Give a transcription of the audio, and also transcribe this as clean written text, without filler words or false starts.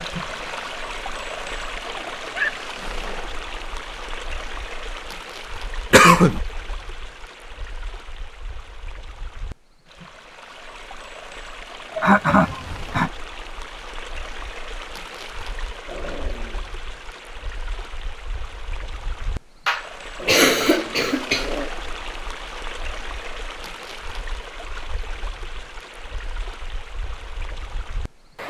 (no speech)